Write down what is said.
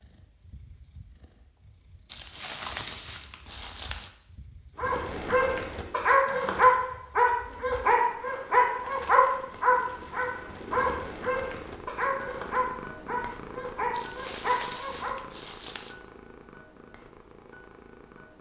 (no speech)